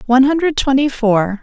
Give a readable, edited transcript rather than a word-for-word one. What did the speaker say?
124